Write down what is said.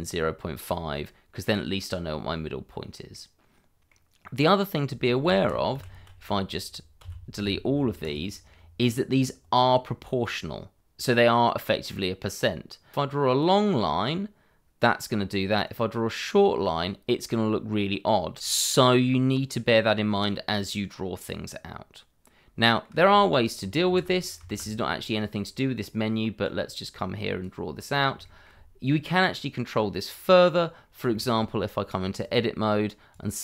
0.5, because then at least I know what my middle point is. The other thing to be aware of, if I just delete all of these, is that these are proportional. So they are effectively a percent. If I draw a long line, that's going to do that. If I draw a short line, it's going to look really odd. So you need to bear that in mind as you draw things out. Now, there are ways to deal with this. This is not actually anything to do with this menu, but let's just come here and draw this out. You can actually control this further. For example, if I come into edit mode and